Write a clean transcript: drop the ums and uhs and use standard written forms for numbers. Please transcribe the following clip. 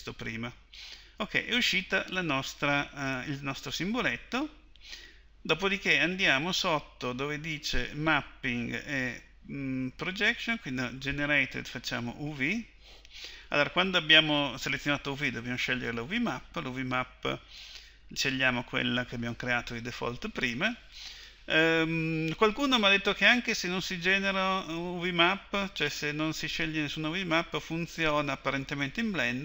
prima. Ok, è uscita il nostro simboletto. Dopodiché andiamo sotto dove dice mapping e projection, quindi generated facciamo UV. Allora, quando abbiamo selezionato UV dobbiamo scegliere la UV map, scegliamo quella che abbiamo creato di default prima. Qualcuno mi ha detto che anche se non si genera UV map, cioè se non si sceglie nessuna UV map, funziona apparentemente in Blender.